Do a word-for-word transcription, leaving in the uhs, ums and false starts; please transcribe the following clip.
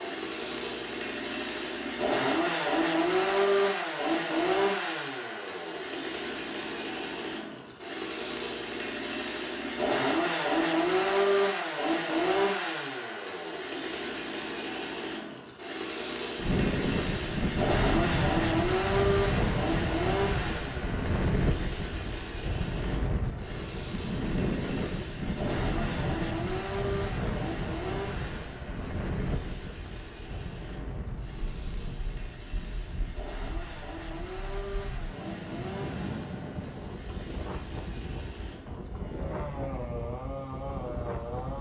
(no speech)